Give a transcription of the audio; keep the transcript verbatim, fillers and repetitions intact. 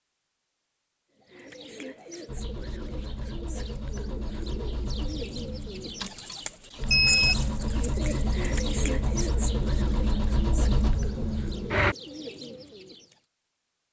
(no speech)